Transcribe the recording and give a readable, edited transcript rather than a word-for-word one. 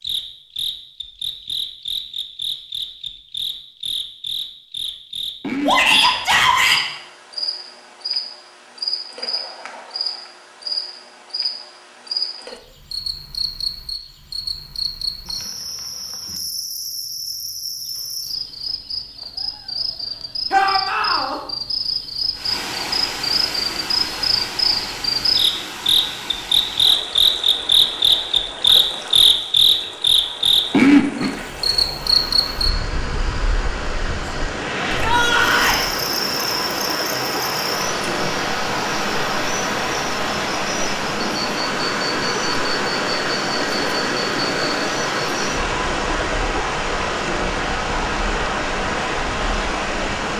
What are you doing? Come on!